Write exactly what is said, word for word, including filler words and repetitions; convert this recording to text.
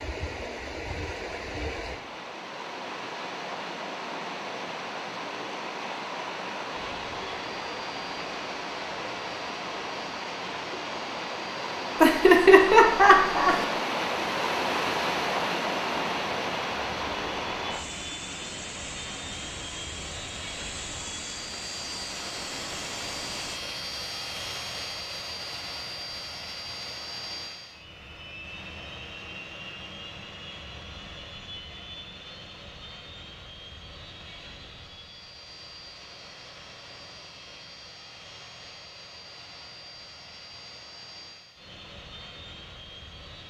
(no speech)